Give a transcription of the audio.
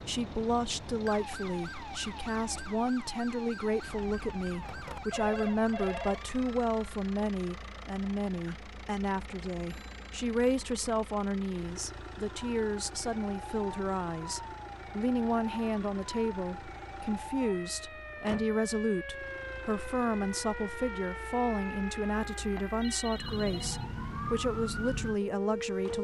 She blushed delightfully. She cast one tenderly grateful look at me, which I remembered but too well for many an after day. She raised herself on her knees. The tears suddenly filled her eyes. Leaning one hand on the table, confused and irresolute, her firm and supple figure falling into an attitude of unsought grace, which it was literally a luxury to